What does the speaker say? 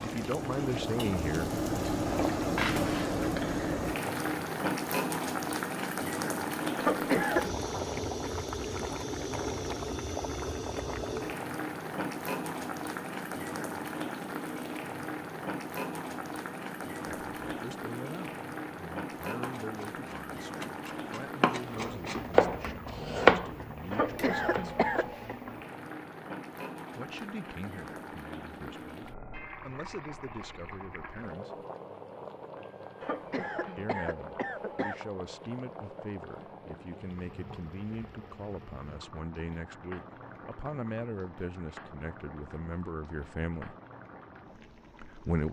If you don't mind their staying here. What should detain her in the first place? Unless it is the discovery of her parents. Dear Madam, we shall esteem it a favor if you can make it convenient to call upon us one day next week, upon a matter of business connected with a member of your family. When it